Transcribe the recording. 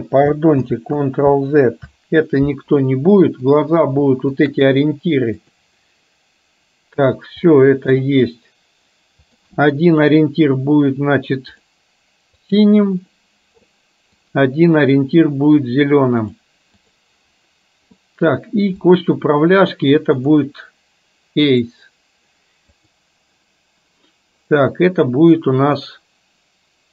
пардоньте, Ctrl-Z, это никто не будет, глаза будут вот эти ориентиры. Так, все это есть. Один ориентир будет, значит, синим, один ориентир будет зеленым. Так, и кость управляшки это будет Ace. Так, это будет у нас